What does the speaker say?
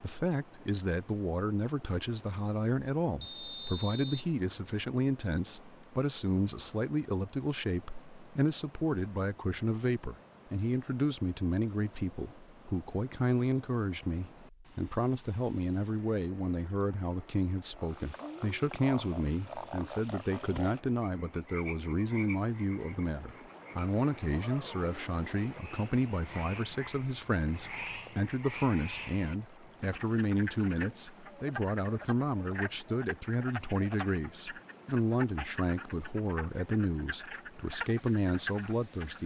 The fact is that the water never touches the hot iron at all, provided the heat is sufficiently intense, but assumes a slightly elliptical shape and is supported by a cushion of vapor. And he introduced me to many great people, who quite kindly encouraged me, and promised to help me in every way when they heard how the king had spoken. They shook hands with me, and said that they could not deny but that there was reason in my view of the matter. On one occasion, Sir F. Chantrey, accompanied by 5 or 6 of his friends, entered the furnace, and, after remaining 2 minutes, they brought out a thermometer which stood at 320 degrees. Even London shrank with horror at the news. To escape a man so bloodthirsty